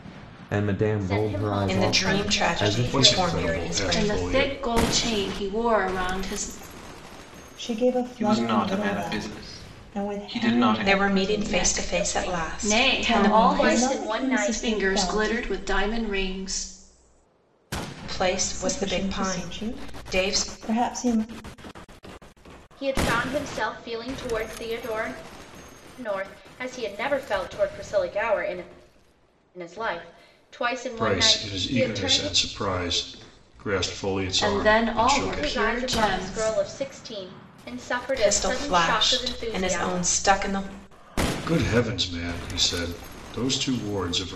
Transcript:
And Madame rolled her eyes. In the dream tragedy, which married his friend. And the thick gold chain he wore around his... She gave a he was not a man of business. And with he did not. They were meeting face to face at last. Nay, and all his fingers glittered with diamond rings. Place was the big pine. Dave's. Perhaps he had found himself feeling toward Theodore North as he had never felt toward Priscilla Gower in his life. Twice in one night, in his eagerness and surprise, grasped fully its arm and then all were pure gems. Girl of 16 and suffered a sudden shock of enthusiasm. And his own stuck in the... Good heavens, man, he said. Those two wards of